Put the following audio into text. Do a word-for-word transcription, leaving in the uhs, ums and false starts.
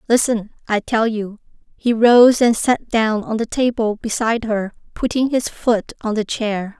Listen, I tell you." He rose and sat down on the table beside her, putting his foot on the chair.